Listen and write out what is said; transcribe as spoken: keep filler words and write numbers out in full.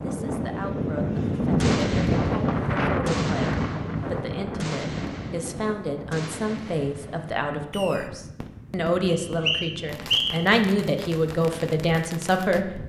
This is the outgrowth of the founded photoplay, but the intimate is founded on some phase of the out of doors. An odious little creature, and I knew that he would go for the dance and supper